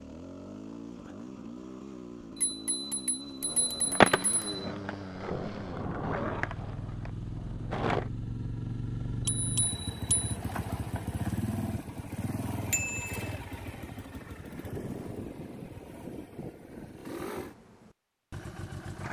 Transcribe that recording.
(no speech)